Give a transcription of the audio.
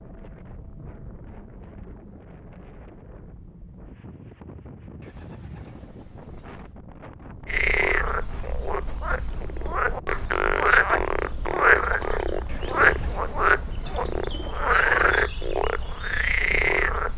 (no speech)